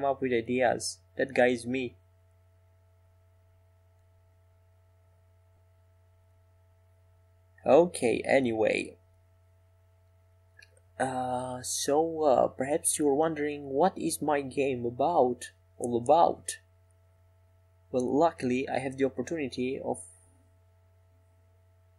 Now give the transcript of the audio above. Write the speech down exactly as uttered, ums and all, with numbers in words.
up with ideas. That guy is me. Okay, anyway. Uh, so, uh, perhaps you're wondering, what is my game about? All about? Well, luckily, I have the opportunity of